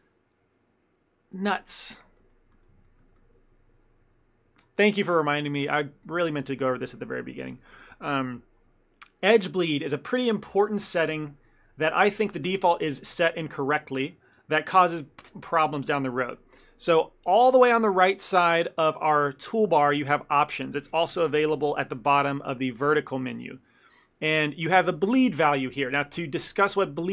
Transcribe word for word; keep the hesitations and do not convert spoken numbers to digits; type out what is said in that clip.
Nuts. Thank you for reminding me. I really meant to go over this at the very beginning. Um, edge bleed is a pretty important setting that I think the default is set incorrectly that causes problems down the road. So all the way on the right side of our toolbar, you have options. It's also available at the bottom of the vertical menu. And you have the bleed value here. Now, to discuss what bleed